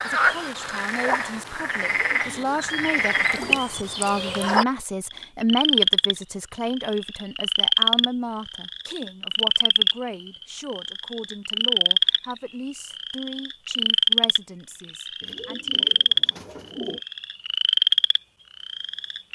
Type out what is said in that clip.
As a college town, Overton's public was largely made up of the classes rather than the masses, and many of the visitors claimed Overton as their alma mater. King of whatever grade should, according to law, have at least 3 chief residences.